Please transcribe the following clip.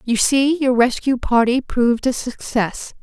You see, your rescue party proved a success.